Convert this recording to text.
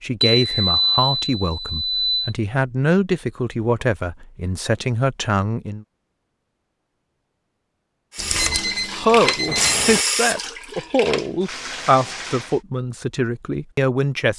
She gave him a hearty welcome, and he had no difficulty whatever in setting her tongue in. "Oh, is that all?" asked the footman satirically. Winchester